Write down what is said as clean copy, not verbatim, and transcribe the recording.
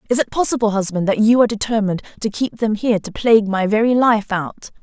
Is it possible, husband, that you are determined to keep them here to plague my very life out?